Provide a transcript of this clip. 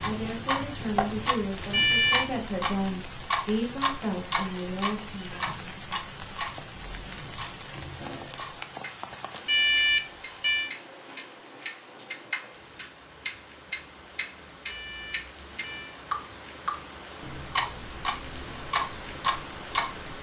I therefore determined to do as best I could at present, leave myself in the Lord's hands.